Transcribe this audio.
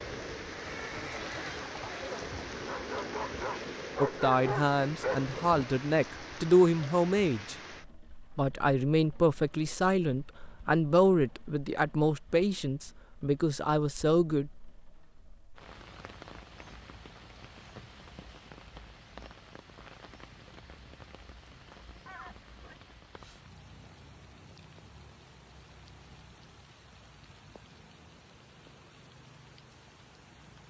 With tired hands and haltered neck to do him homage. But I remained perfectly silent, and bore it with the utmost patience, because I was so good.